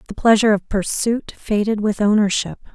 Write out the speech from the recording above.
The pleasure of pursuit faded with ownership.